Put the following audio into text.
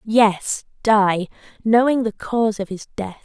Yes, die, knowing the cause of his death.